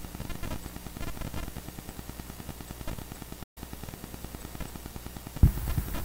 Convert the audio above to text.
(no speech)